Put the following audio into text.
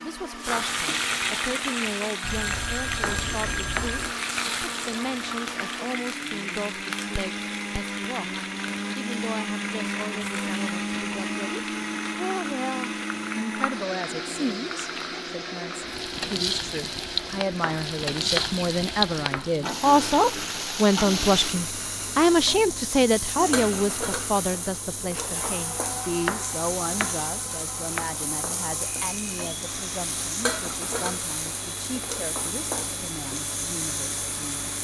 This was Prosper, a 13-year-old young soldier who was shot with boots, took dimensions of almost to engulf his legs as he walked. Even though I have just already decided to get ready. Oh well. Incredible as it seems, said Clarence. It is true. I admire her ladyship more than ever I did. Also, went on Plushkin, I am ashamed to say that hardly a wisp of fodder does the place contain. Be so unjust as to imagine that it has any of the presumptions which is sometimes the chief characteristic of a man of universal